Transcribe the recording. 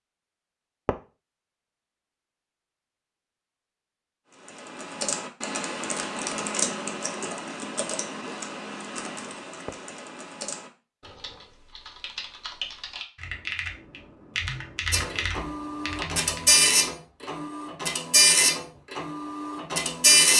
(no speech)